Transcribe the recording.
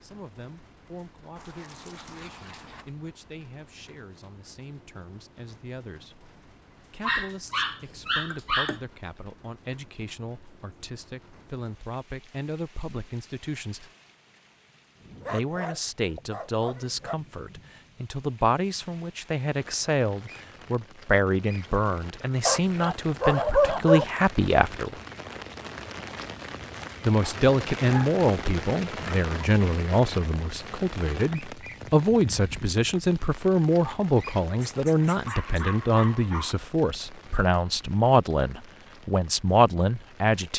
Some of them form cooperative associations in which they have shares on the same terms as the others. Capitalists expend a part of their capital on educational, artistic, philanthropic, and other public institutions. They were in a state of dull discomfort until the bodies from which they had exhaled were buried and burned, and they seemed not to have been particularly happy afterward. The most delicate and moral people, they are generally also the most cultivated, avoid such positions and prefer more humble callings that are not dependent on the use of force. Pronounced maudlin, whence maudlin adjective.